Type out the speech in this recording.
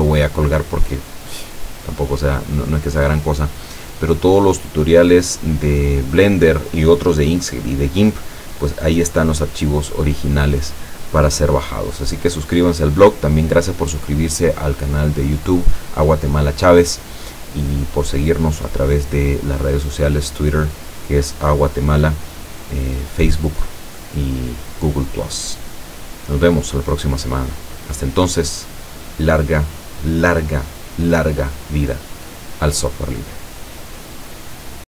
lo voy a colgar porque tampoco no es que sea gran cosa, pero todos los tutoriales de Blender y otros de Inkscape y de GIMP, pues ahí están los archivos originales para ser bajados. Así que suscríbanse al blog. También gracias por suscribirse al canal de YouTube a Guatemala Chávez y por seguirnos a través de las redes sociales, Twitter, que es a Guatemala, Facebook y Google+. Nos vemos la próxima semana. Hasta entonces, larga vida al software libre.